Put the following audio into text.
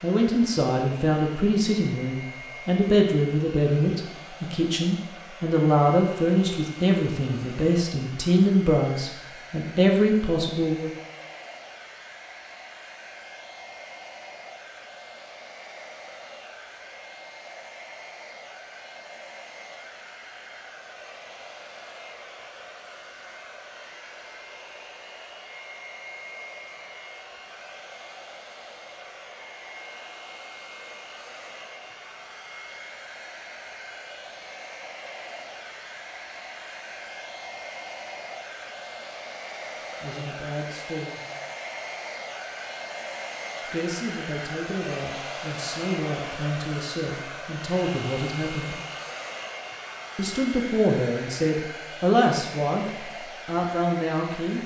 I went inside and found a pretty sitting room, and a bedroom with a bed in it, a kitchen, and a larder furnished with everything of the best in tin and brass, and every possible was in a bad state. Scarcely had they taken it out when Snow White came to herself and told them what had happened. He stood before her and said, "Alas, wife, art thou now king?"